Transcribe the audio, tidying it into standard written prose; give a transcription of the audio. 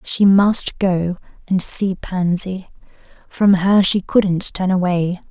She must go and see Pansy. From her she couldn't turn away.